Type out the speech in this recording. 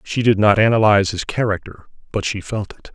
She did not analyze his character, but she felt it.